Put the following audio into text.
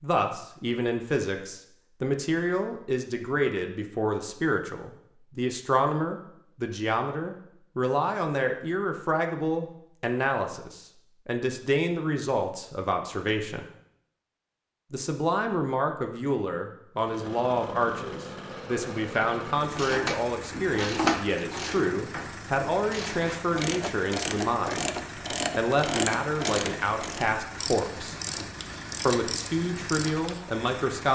Thus, even in physics, the material is degraded before the spiritual. The astronomer, the geometer, rely on their irrefragable analysis and disdain the results of observation. The sublime remark of Euler on his law of arches, this will be found contrary to all experience, yet is true, had already transferred nature into the mind, and left matter like an outcast corpse. From a too trivial and microscopic